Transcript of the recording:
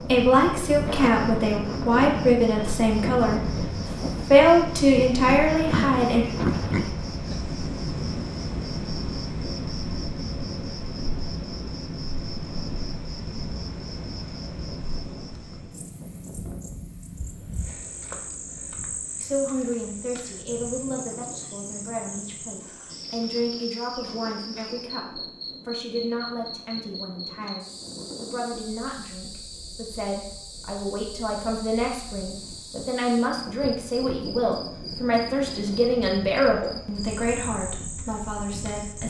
A black silk cap with a white ribbon of the same color failed to entirely hide So hungry and thirsty, ate a little of the vegetables and bread on each plate, and drank a drop of wine from every cup, for she did not like to empty one entire. The brother did not drink, but said, "I will wait till I come to the next spring, but then I must drink, say what you will, for my thirst is getting unbearable." With a great heart, my father said,